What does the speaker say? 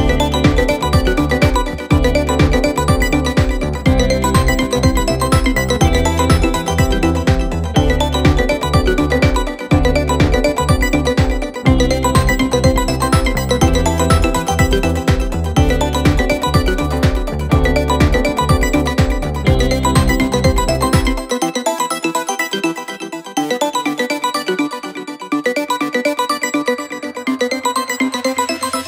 (no speech)